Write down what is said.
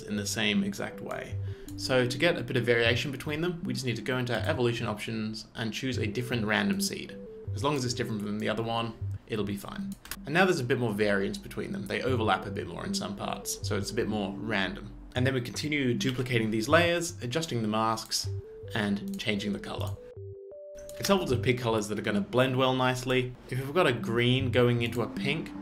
in the same exact way. So to get a bit of variation between them, we just need to go into our evolution options and choose a different random seed. As long as it's different from the other one, it'll be fine. And now there's a bit more variance between them. They overlap a bit more in some parts, so it's a bit more random. And then we continue duplicating these layers, adjusting the masks, and changing the color. It's helpful to pick colors that are going to blend well nicely. If we've got a green going into a pink,